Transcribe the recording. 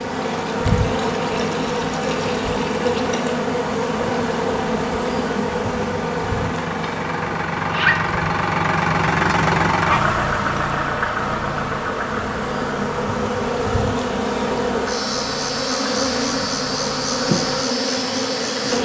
(no speech)